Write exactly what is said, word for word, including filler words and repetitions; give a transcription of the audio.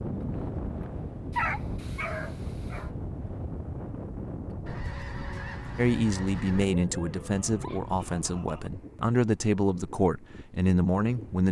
Very easily be made into a defensive or offensive weapon under the table of the court, and in the morning, when the